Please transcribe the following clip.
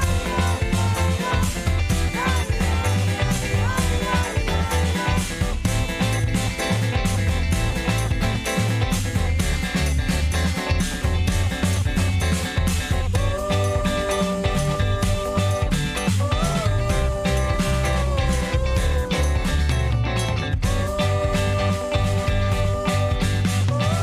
(no speech)